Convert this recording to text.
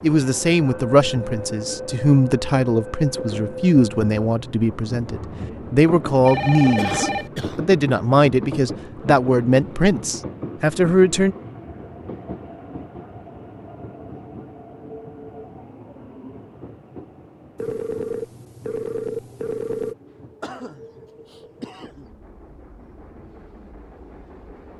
It was the same with the Russian princes, to whom the title of prince was refused when they wanted to be presented. They were called knyghs, but they did not mind it because that word meant prince. After her return,